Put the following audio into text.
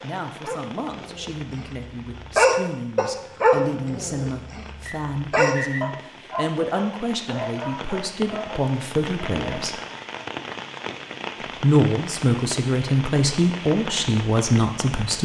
Now, for some months, she had been connected with screenings, a leading cinema fan magazine, and would unquestionably be posted upon the photo players. Nor smoke a cigarette in a place he or she was not supposed to